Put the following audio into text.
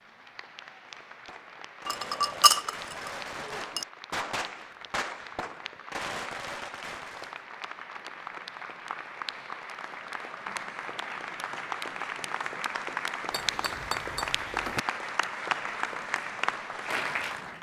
(no speech)